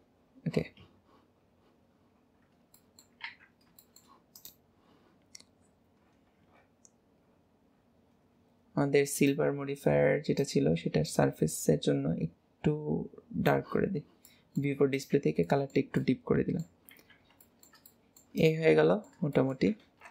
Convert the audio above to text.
Okay. আমাদের silver modifier যেটা ছিল সেটা সারফেসের জন্য একটু ডার্ক করে দিই, ভিউপোর্ট ডিসপ্লে থেকে কালারটা একটু ডিপ করে দিলাম। এই হয়ে গেল মোটামুটি।